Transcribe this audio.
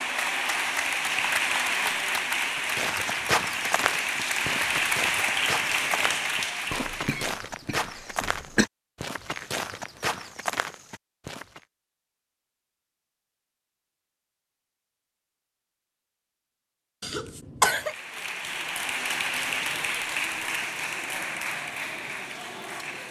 (no speech)